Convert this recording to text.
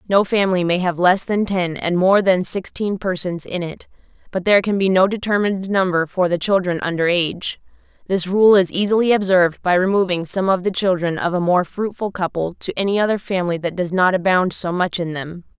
No family may have less than 10 and more than 16 persons in it, but there can be no determined number for the children under age. This rule is easily observed by removing some of the children of a more fruitful couple to any other family that does not abound so much in them.